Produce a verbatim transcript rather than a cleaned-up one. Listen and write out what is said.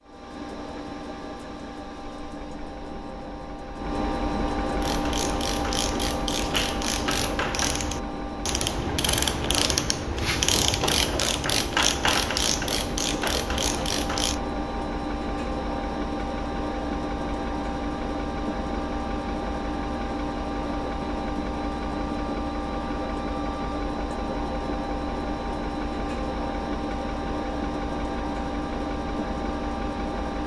(no speech)